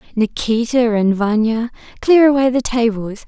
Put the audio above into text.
Nikita and Vanya, clear away the tables.